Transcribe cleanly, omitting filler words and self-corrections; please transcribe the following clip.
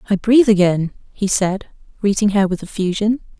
"I breathe again," he said, greeting her with effusion.